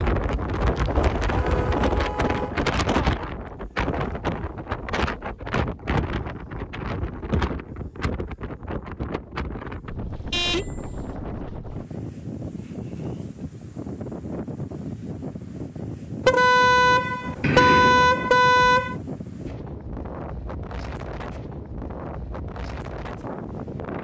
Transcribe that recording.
(no speech)